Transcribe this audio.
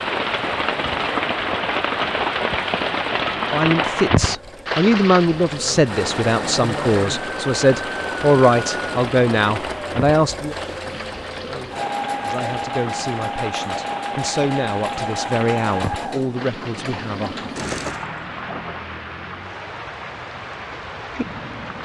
I'm Fitz. I knew the man would not have said this without some cause, so I said, "All right, I'll go now," and I asked him, as I had to go and see my patient, and so now, up to this very hour, all the records we have are